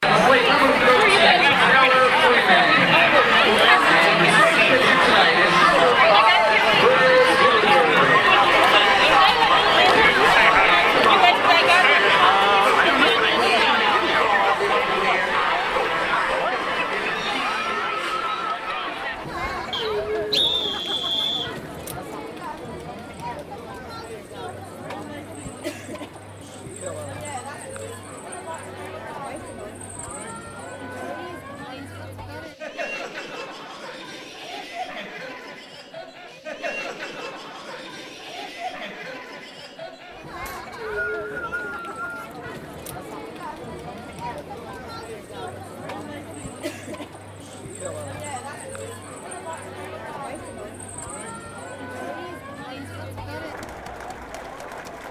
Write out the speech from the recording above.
(no speech)